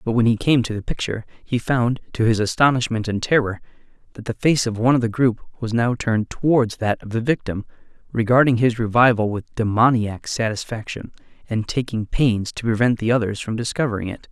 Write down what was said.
But when he came to the picture, he found, to his astonishment and terror, that the face of one of the group was now turned towards that of the victim, regarding his revival with demoniac satisfaction, and taking pains to prevent the others from discovering it.